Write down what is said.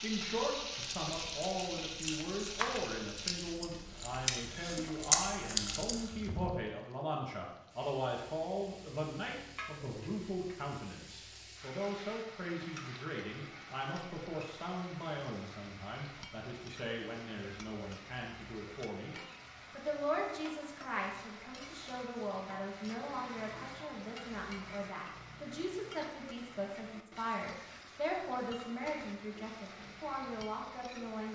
In short, to sum up all in a few words, or in a single one, I may tell you I am Don Quixote of La Mancha, otherwise called the Knight of the Rueful Countenance. Although so crazy degrading, I must perforce sound my own sometime, that is to say, when there is no one at hand to do it for me. But the Lord Jesus Christ had come to show the world that it was no longer a question of this mountain or that. The Jews accepted these books as inspired. Therefore the Samaritans rejected them. No longer locked up in the